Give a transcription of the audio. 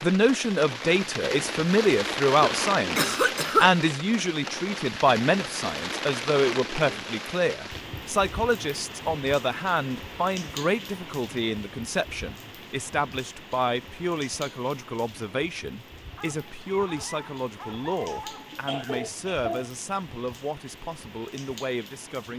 The notion of data is familiar throughout science and is usually treated by men of science as though it were perfectly clear. Psychologists, on the other hand, find great difficulty in the conception, established by purely psychological observation, is a purely psychological law and may serve as a sample of what is possible in the way of discovering